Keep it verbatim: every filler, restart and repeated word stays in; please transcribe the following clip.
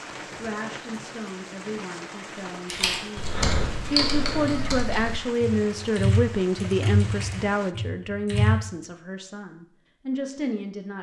thrashed and stoned every one who fell into his hands. He is reported to have actually administered a whipping to the Empress Dowager during the absence of her son, and Justinian did not